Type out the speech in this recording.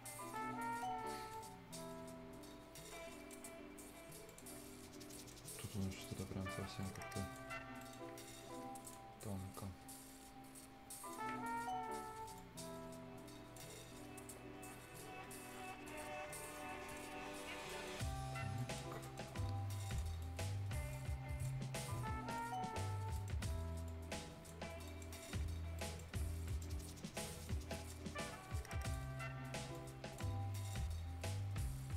Тут он что-то прям совсем как-то тонко.